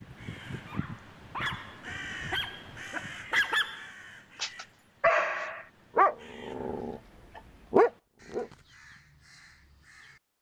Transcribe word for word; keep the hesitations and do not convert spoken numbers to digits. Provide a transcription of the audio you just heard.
(no speech)